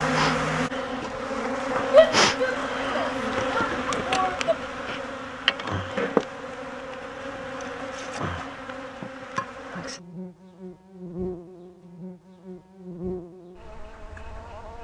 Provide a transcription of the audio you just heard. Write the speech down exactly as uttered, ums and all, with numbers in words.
(no speech)